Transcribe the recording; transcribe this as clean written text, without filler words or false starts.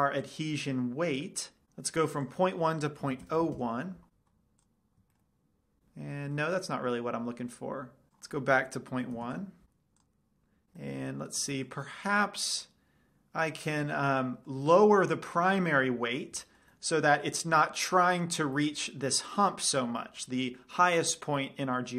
our adhesion weight. Let's go from 0.1 to 0.01. And no, that's not really what I'm looking for. Let's go back to 0.1. And let's see, perhaps I can lower the primary weight so that it's not trying to reach this hump so much, the highest point in our geometry.